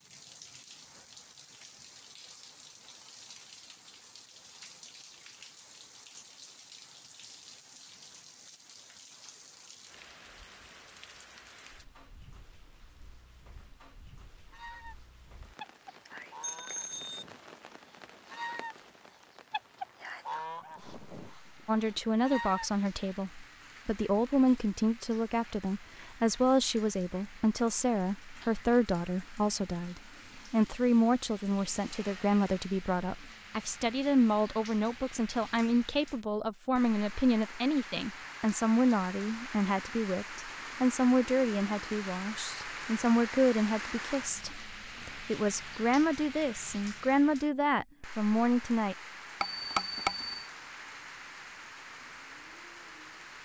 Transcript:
Wandered to another box on her table, but the old woman continued to look after them as well as she was able until Sarah, her third daughter, also died, and 3 more children were sent to their grandmother to be brought up. I've studied and mulled over notebooks until I'm incapable of forming an opinion of anything. And some were naughty and had to be whipped, and some were dirty and had to be washed, and some were good and had to be kissed. It was Grandma do this and Grandma do that from morning to night.